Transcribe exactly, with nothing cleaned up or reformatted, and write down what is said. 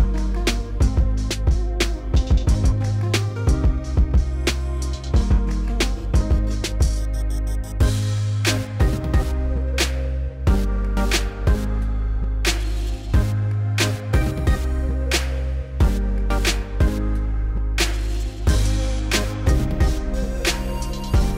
(no speech)